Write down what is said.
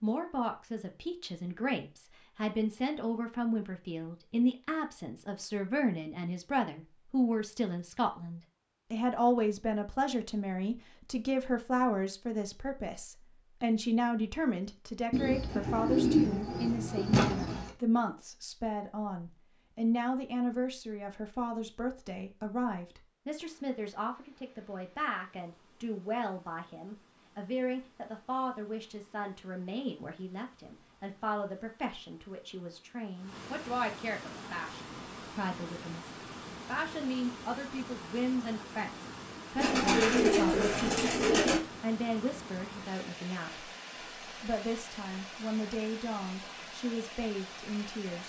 More boxes of peaches and grapes had been sent over from Wimperfield in the absence of Sir Vernon and his brother, who were still in Scotland. It had always been a pleasure to Mary to give her flowers for this purpose, and she now determined to decorate her father's tomb in the same manner. The months sped on, and now the anniversary of her father's birthday arrived. Mr. Smithers offered to take the boy back and do well by him, averring that the father wished his son to remain where he left him and follow the profession to which he was trained. "What do I care for fashion?" cried the Wickhams. "Fashion means other people's whims and fancies." Presently they saw their teacher, and Ben whispered without looking up. But this time, when the day dawned, she was bathed in tears.